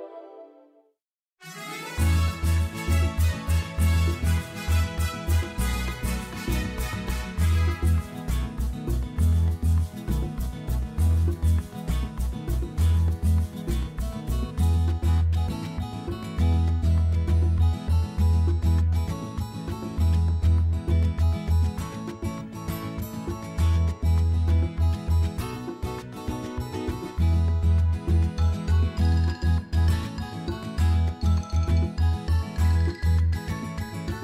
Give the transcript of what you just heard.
(no speech)